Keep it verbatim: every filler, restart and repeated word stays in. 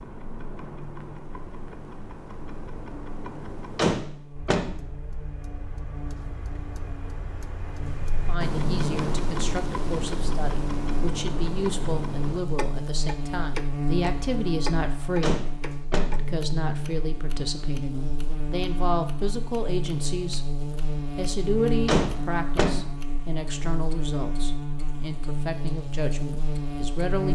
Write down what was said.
Find it easier to construct a course of study, which should be useful and liberal at the same time. The activity is not free, because not freely participated in. They involve physical agencies, assiduity of practice, and external results, and perfecting of judgment is readily